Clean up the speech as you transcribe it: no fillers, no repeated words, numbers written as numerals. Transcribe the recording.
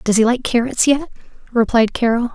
Does he like carrots yet?" replied Carol.